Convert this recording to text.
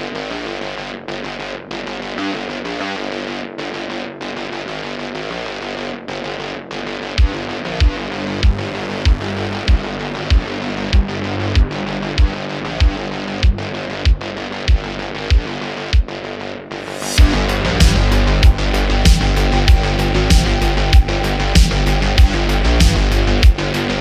(no speech)